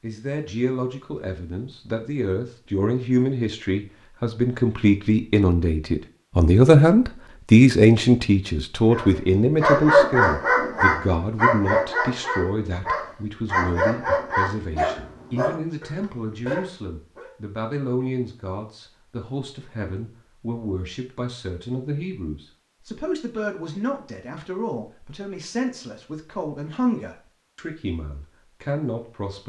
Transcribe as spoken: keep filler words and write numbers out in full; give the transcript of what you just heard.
Is there geological evidence that the Earth, during human history, has been completely inundated? On the other hand, these ancient teachers taught with inimitable skill that God would not destroy that which was worthy of preservation. Even in the Temple of Jerusalem, the Babylonians' gods, the host of heaven, were worshipped by certain of the Hebrews. Suppose the bird was not dead after all, but only senseless with cold and hunger. Tricky man cannot prosper